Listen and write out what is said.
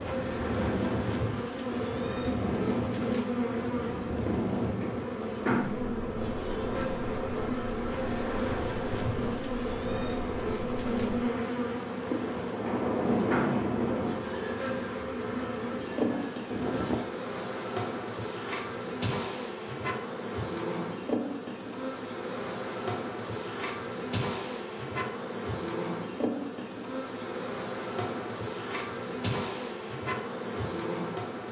(no speech)